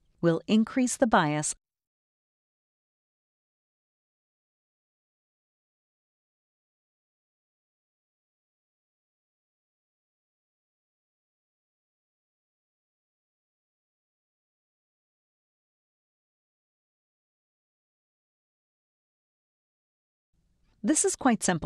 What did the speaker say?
will increase the bias This is quite simple.